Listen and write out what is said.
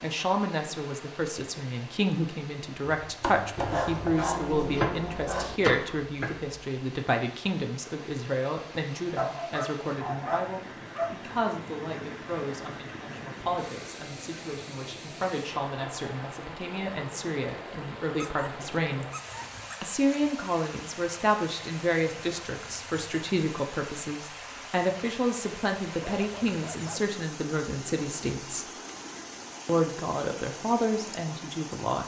And Shalmaneser was the first Assyrian king who came into direct touch with the Hebrews. There will be of interest here to review the history of the divided kingdoms of Israel and Judah as recorded in the Bible, because of the light it throws on international politics and the situation which confronted Shalmaneser in Mesopotamia and Syria in the early part of his reign. Assyrian colonies were established in various districts for strategical purposes, and officials supplanted the petty kings in certain of the northern city-states. Lord God of their fathers, and to do the law